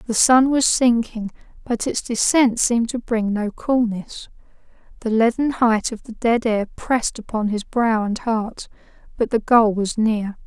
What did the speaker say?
The sun was sinking, but its descent seemed to bring no coolness. The leaden height of the dead air pressed upon his brow and heart, but the goal was near.